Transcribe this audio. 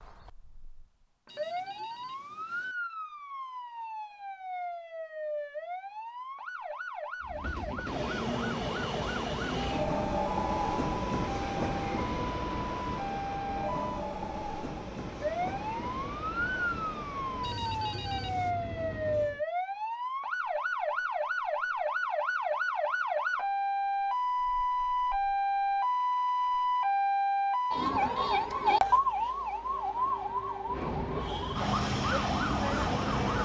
(no speech)